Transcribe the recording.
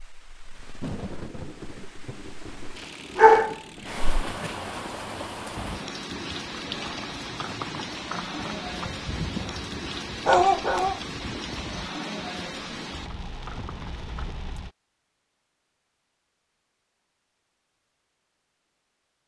(no speech)